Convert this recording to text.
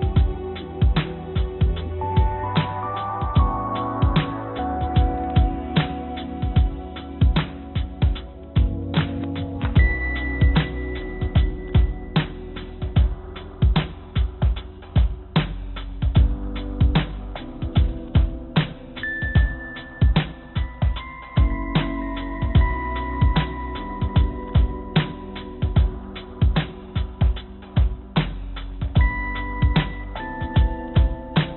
(no speech)